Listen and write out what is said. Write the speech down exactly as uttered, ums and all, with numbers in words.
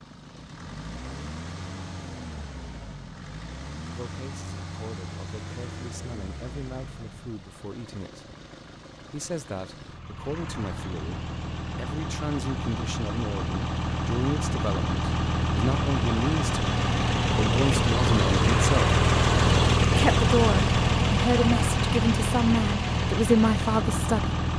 Bill Gates is recorded of it carefully smelling every mouthful of food before eating it. He says that, according to my theory, every transient condition of an organ during its development is not only a means to it, but once was an end in itself. I kept the door and heard a message given to some man that was in my father's study.